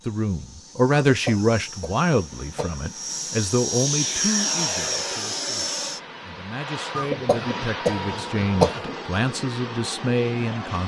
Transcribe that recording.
the room, or rather she rushed wildly from it, as though only too eager to escape, and the magistrate and the detective exchanged glances of dismay and consternation.